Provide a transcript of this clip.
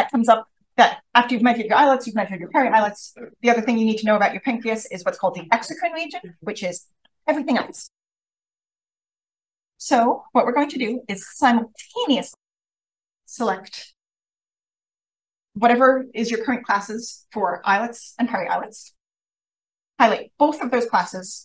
that comes up that after you've measured your islets, you've measured your peri-islets. The other thing you need to know about your pancreas is what's called the exocrine region, which is everything else. So what we're going to do is simultaneously select whatever is your current classes for islets and peri-islets, highlight both of those classes,